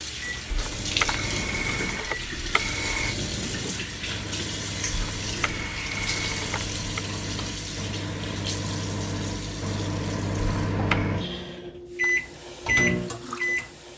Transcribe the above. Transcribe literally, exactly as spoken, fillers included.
(no speech)